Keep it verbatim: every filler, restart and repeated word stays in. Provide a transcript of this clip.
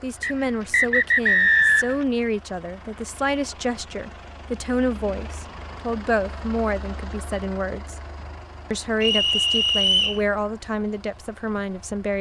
These two men were so akin, so near each other, that the slightest gesture, the tone of voice, told both more than could be said in words. Hurried up the steep lane, aware all the time in the depths of her mind of some buried